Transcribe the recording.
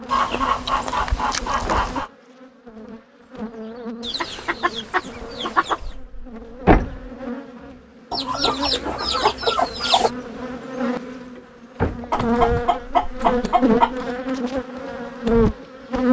(no speech)